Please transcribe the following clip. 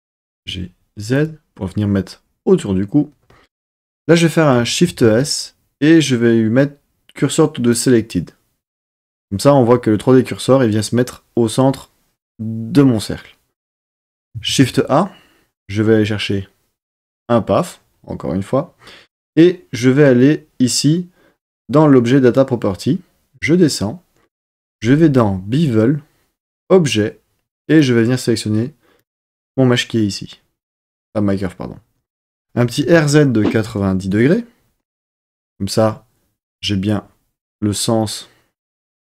Z pour venir mettre autour du cou. Là, je vais faire un Shift S et je vais lui mettre cursor to the selected. Comme ça, on voit que le 3D cursor, il vient se mettre au centre de mon cercle. Shift A, je vais aller chercher un path, encore une fois, et je vais aller ici dans l'objet Data Property. Je descends, je vais dans Bevel, Objet, et je vais venir sélectionner mon mesh qui est ici. Ah, my curve, pardon. Un petit RZ de 90 degrés. Comme ça, j'ai bien le sens